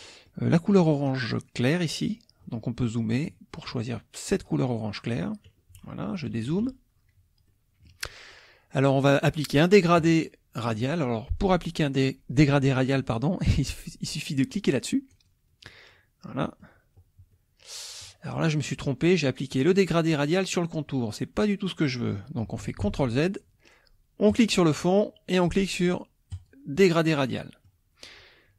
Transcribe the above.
La couleur orange clair ici, donc on peut zoomer pour choisir cette couleur orange clair. Voilà, je dézoome. Alors on va appliquer un dégradé radial. Alors pour appliquer un dégradé radial, pardon, il suffit de cliquer là-dessus. Voilà. Alors là je me suis trompé, j'ai appliqué le dégradé radial sur le contour. C'est pas du tout ce que je veux. Donc on fait CTRL Z, on clique sur le fond et on clique sur dégradé radial.